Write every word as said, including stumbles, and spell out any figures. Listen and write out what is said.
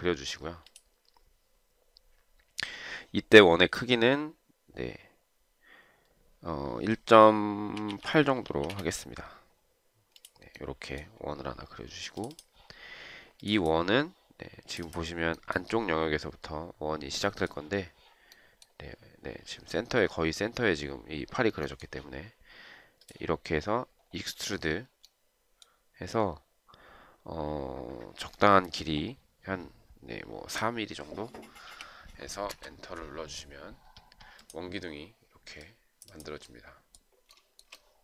그려주시고요. 이때 원의 크기는 네, 어, 일 점 팔 정도로 하겠습니다. 네, 이렇게 원을 하나 그려주시고, 이 원은 네, 지금 보시면 안쪽 영역에서부터 원이 시작될 건데, 네, 네, 지금 센터에 거의 센터에 지금 이 팔이 그려졌기 때문에 이렇게 해서 익스트루드 해서 어, 적당한 길이 한 네, 뭐 사 밀리미터 정도 해서 엔터를 눌러주시면 원기둥이 이렇게 만들어집니다.